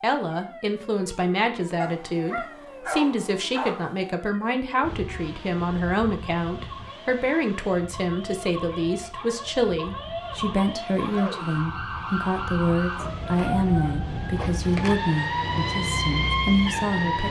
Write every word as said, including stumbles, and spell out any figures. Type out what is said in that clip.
Ella, influenced by Madge's attitude, seemed as if she could not make up her mind how to treat him on her own account. Her bearing towards him, to say the least, was chilly. She bent her ear to them and caught the words, "I am known," because you would know, and kissed him, and he saw her